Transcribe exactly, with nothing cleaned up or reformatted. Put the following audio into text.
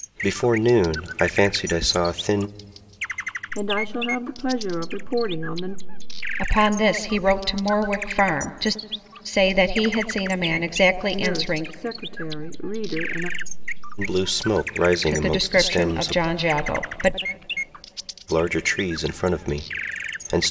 Before noon, I fancied I saw a thin... And I shall have the pleasure of reporting on them. Upon this, he wrote to Morwick Farm to say that he had seen a man exactly Nurse, answering secretary, reader, and a... blue smoke rising amongst the description of John Jago, but larger trees in front of me, and